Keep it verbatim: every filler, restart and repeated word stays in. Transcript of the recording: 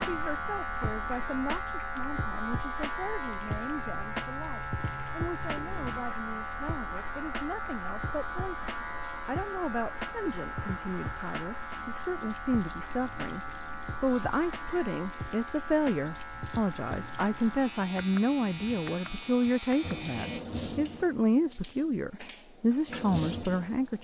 She's herself served by some noxious compound which is supposedly named Gems for Life, and which I know by the mere smell of it, it is nothing else but poison. I don't know about pungent, continued Pyrus. He certainly seemed to be suffering. But with ice pudding, it's a failure. Apologize. I confess I had no idea what a peculiar taste it had. It certainly is peculiar. Missus Chalmers put her handkerchief